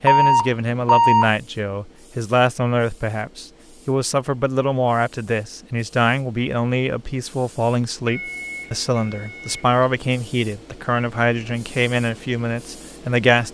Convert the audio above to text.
Heaven has given him a lovely night, Jill. His last on earth, perhaps. He will suffer but little more after this, and his dying will be only a peaceful falling asleep. The cylinder. The spiral became heated. The current of hydrogen came in a few minutes, and the gas